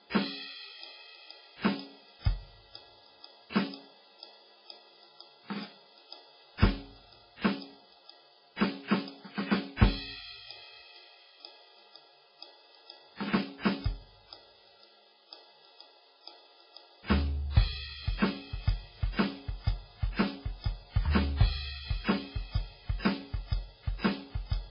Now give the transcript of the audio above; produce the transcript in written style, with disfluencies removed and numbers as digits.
(no speech)